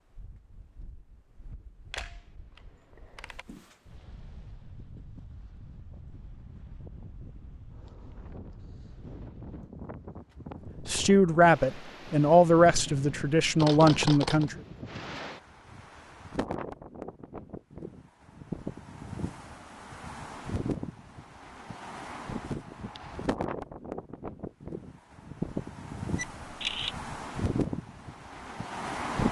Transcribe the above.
Stewed rabbit, and all the rest of the traditional lunch in the country.